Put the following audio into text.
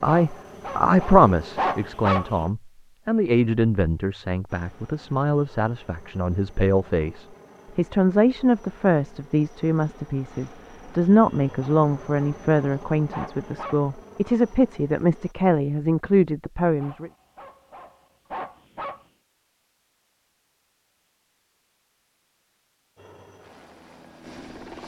I promise!" exclaimed Tom, and the aged inventor sank back with a smile of satisfaction on his pale face. His translation of the first of these two masterpieces does not make us long for any further acquaintance with the score. It is a pity that Mr. Kelly has included the poems written